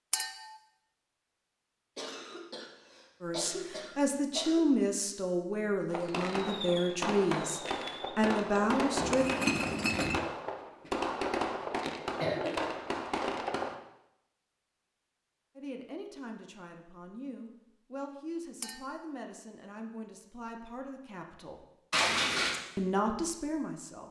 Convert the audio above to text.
As the chill mist stole warily among the bare trees, and the boughs drifted. Ready at any time to try it upon you. Well, Hughes has supplied the medicine, and I'm going to supply part of the capital. And not to spare myself.